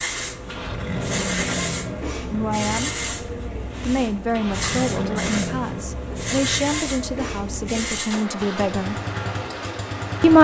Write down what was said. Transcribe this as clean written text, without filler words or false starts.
"Who I am?" The maid, very much startled, let me pass, and he shambled into the house, again pretending to be a beggar.